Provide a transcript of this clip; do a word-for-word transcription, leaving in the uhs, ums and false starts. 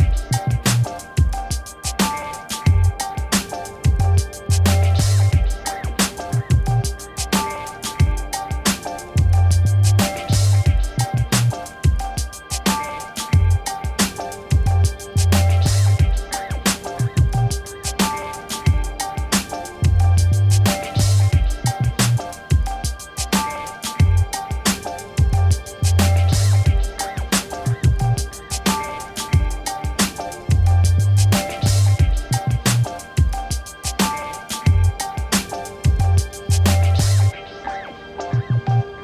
(no speech)